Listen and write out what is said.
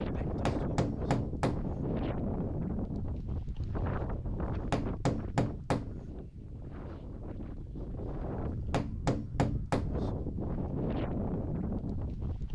(no speech)